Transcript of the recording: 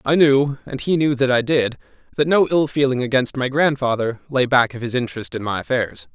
I knew, and he knew that I did, that no ill feeling against my grandfather lay back of his interest in my affairs.